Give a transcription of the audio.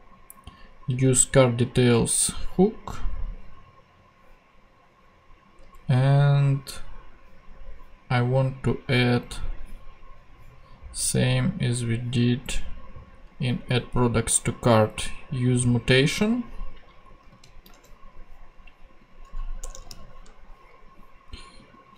use card details hook and I want to add same as we did in add products to cart, use mutation